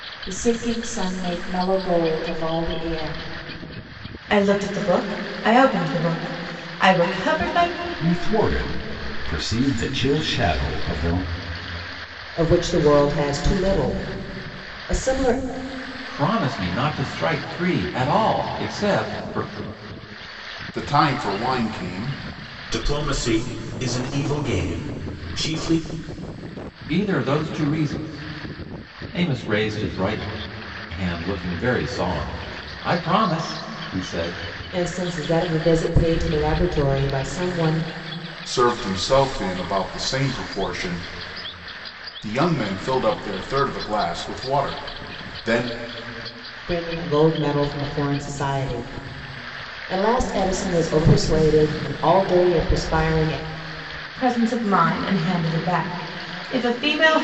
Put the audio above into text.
The sinking sun made mellow gold of all the air. I looked at the book. I opened the book. I recovered my... You thwarted, perceived the chill shadow of them. Of which the world has too little. A similar... Promise me not to strike 3 at all, except for... The time for wine came. Diplomacy is an evil game, chiefly... Either of those 2 reasons. Amos raised his right hand, looking very solemn. I promise, he said. Instance is that of a visit paid to the laboratory by someone... Served himself in about the same proportion. The young men filled up their third of a glass with water. Then... Bringing a gold medal from a foreign society. At last Edison was overpersuaded and all day of perspiring presence of mind and handed it back. If a female